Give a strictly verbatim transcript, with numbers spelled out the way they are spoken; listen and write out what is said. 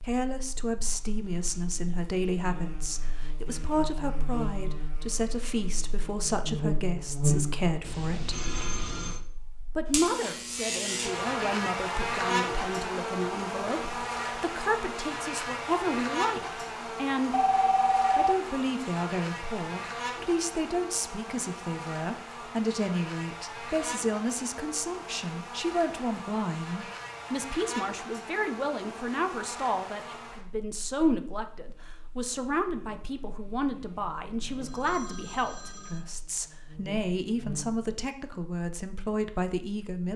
Careless to abstemiousness in her daily habits, it was part of her pride to set a feast before such of her guests as cared for it. "But Mother," said Andrea when Mother put down the pen to look in the envelope, "the carpet takes us wherever we like, and I don't believe they are very poor. At least they don't speak as if they were, and at any rate, Bess's illness is consumption. She won't want wine." Miss Peasemarsh was very willing, for now her stall, that had been so neglected, was surrounded by people who wanted to buy, and she was glad to be helped. Nay, even some of the technical words employed by the eager